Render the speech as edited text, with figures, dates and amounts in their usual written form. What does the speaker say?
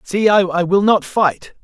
See, I will not fight.